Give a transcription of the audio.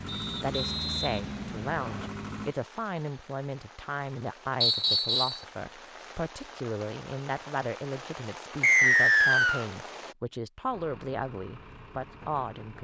That is to say, to lounge is a fine employment of time in the eyes of the philosopher, particularly in that rather illegitimate species of campaign, which is tolerably ugly, but odd and